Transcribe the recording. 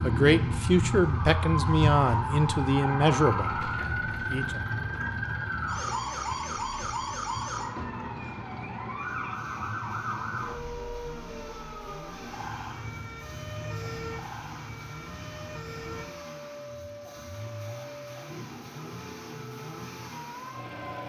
A great future beckons me on into the immeasurable.